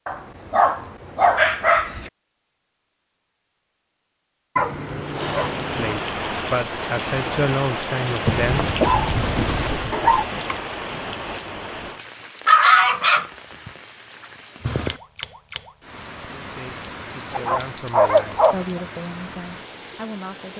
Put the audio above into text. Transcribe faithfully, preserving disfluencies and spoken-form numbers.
But attention on sign of them. Take it around from my life. So beautiful, Anita. I will not forget.